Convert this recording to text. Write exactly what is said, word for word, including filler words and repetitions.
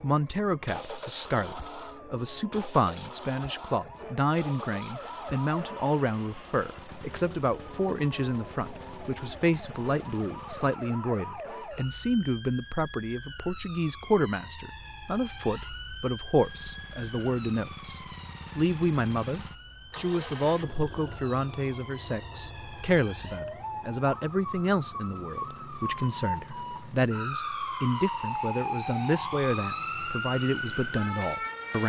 Montero cow, a scarlet, of a superfine Spanish cloth, dyed in grain, and mounted all round with fur, except about four inches in the front, which was faced with light blue, slightly embroidered, and seemed to have been the property of a Portuguese quartermaster, not of foot, but of horse, as the word denotes. Leave we my mother, truest of all the poco curantes of her sex, careless about it, as about everything else in the world which concerned her, that is, indifferent whether it was done this way or that, provided it was but done at all.